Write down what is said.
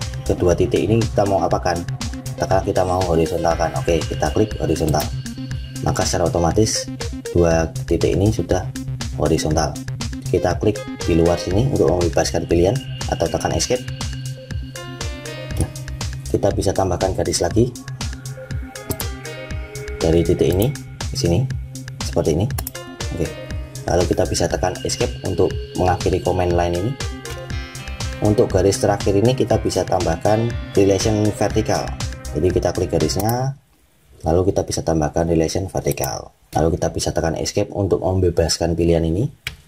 kedua titik ini kita mau apakan? Kita mau horizontalkan. Oke, kita klik horizontal, maka secara otomatis dua titik ini sudah horizontal. Kita klik di luar sini untuk membebaskan pilihan atau tekan escape. Nah, kita bisa tambahkan garis lagi dari titik ini ke sini seperti ini. Oke, lalu kita bisa tekan escape untuk mengakhiri command line ini. Untuk garis terakhir ini kita bisa tambahkan relation vertikal. Jadi kita klik garisnya, lalu kita bisa tambahkan relation vertikal, lalu kita bisa tekan escape untuk membebaskan pilihan ini.